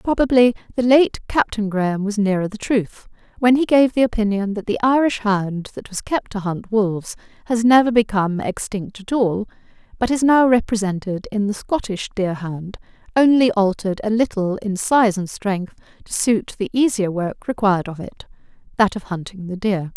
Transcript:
Probably the late Captain Graham was nearer the truth when he gave the opinion that the Irish hound that was kept to hunt wolves has never become extinct at all, but is now represented in the Scottish deerhound, only altered a little in size and strength to suit the easier work required of it, that of hunting the deer.